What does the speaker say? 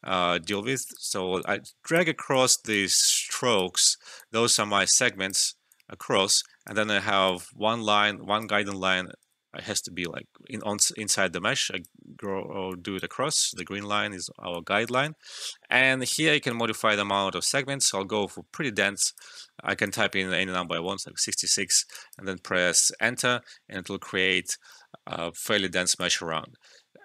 deal with. So I drag across these strokes. Those are my segments across, and then I have one line, one guiding line. It has to be like inside the mesh. I do it across. The green line is our guideline. And here I can modify the amount of segments. So I'll go for pretty dense. I can type in any number I want, like 66, and then press enter, and it will create a fairly dense mesh around.